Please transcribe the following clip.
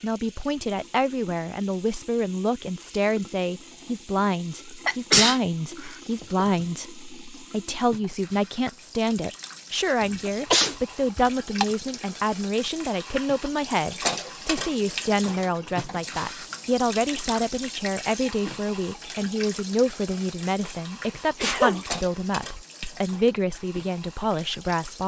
They'll be pointed at everywhere, and they'll whisper and look and stare and say, "He's blind. He's blind. He's blind." I tell you, Susan, I can't stand it. Sure, I'm here, but so dumb with amazement and admiration that I couldn't open my head. To see you standing there all dressed like that. He had already sat up in a chair every day for a week, and he was in no further need of medicine, except a tonic to build him up, and vigorously began to polish a brass bottle.